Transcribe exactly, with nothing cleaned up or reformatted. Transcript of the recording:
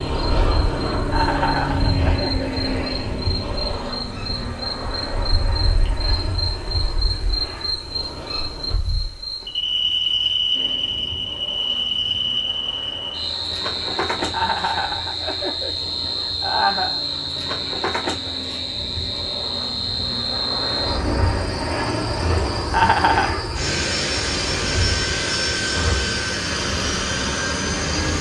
(no speech)